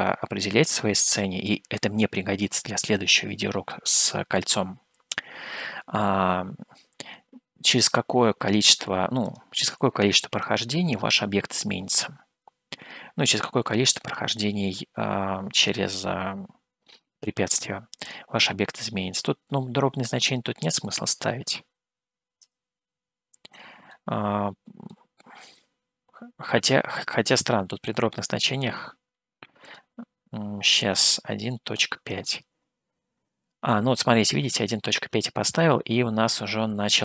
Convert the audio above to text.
определять в своей сцене, и это мне пригодится для следующего видеоурока с кольцом, через какое количество прохождений ваш объект изменится. Ну и через какое количество прохождений через препятствия ваш объект изменится. Тут дробные значения тут нет смысла ставить. Хотя странно, тут при дробных значениях сейчас 1.5. Ну вот смотрите, видите, 1.5 я поставил, и у нас уже он начал